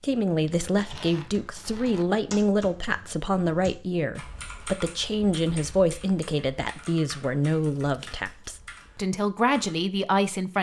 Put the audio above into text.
Seemingly, this left gave Duke 3 lightning little pats upon the right ear, but the change in his voice indicated that these were no love taps. Until gradually the ice in front